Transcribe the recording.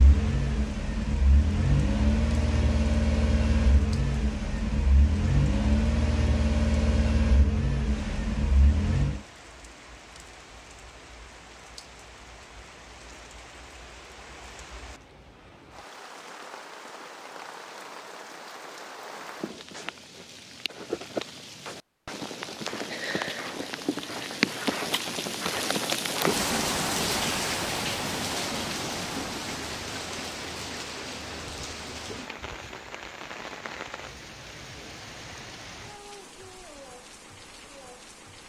(no speech)